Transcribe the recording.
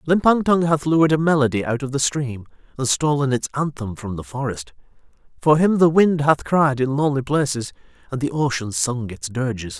Limpang Tung hath lured a melody out of the stream, and stolen its anthem from the forest. For him the wind hath cried in lonely places, and the ocean sung its dirges.